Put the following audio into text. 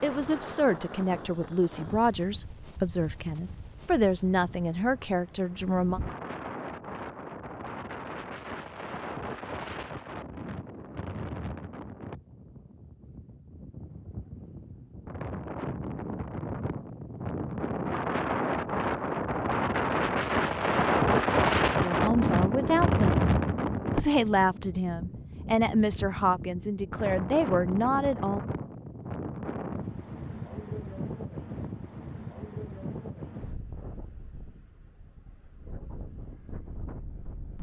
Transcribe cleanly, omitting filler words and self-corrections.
"It was absurd to connect her with Lucy Rogers," observed Kenneth, "for there's nothing in her character to remind—" homes are without them. They laughed at him and at Mr. Hopkins and declared they were not at all